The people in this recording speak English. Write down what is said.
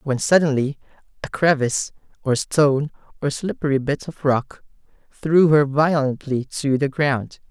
when suddenly a crevice or stone or slippery bit of rock threw her violently to the ground.